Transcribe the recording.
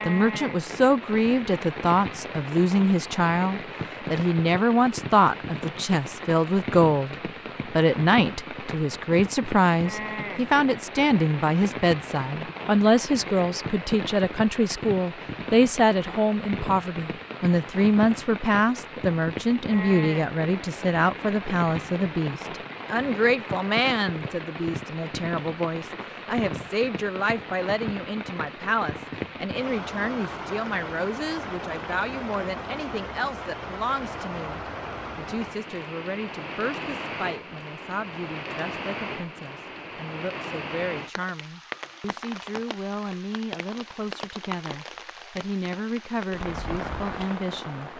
The merchant was so grieved at the thoughts of losing his child that he never once thought of the chest filled with gold, but at night, to his great surprise, he found it standing by his bedside. Unless his girls could teach at a country school, they sat at home in poverty. When the 3 months were past, the merchant and Beauty got ready to set out for the palace of the Beast. "Ungrateful man," said the Beast in a terrible voice, "I have saved your life by letting you into my palace, and in return you steal my roses, which I value more than anything else that belongs to me." The 2 sisters were ready to burst with spite when they saw Beauty dressed like a princess, and looked so very charming. Lucy drew Will and Me a little closer together, but he never recovered his youthful ambition.